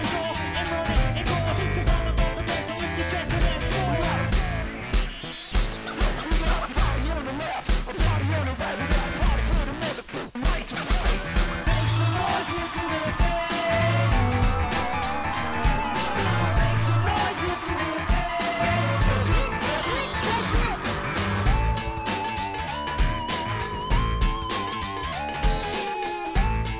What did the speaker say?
(no speech)